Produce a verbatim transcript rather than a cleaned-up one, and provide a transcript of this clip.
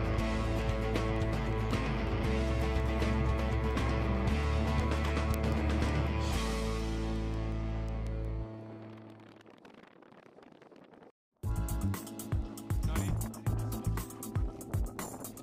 (no speech)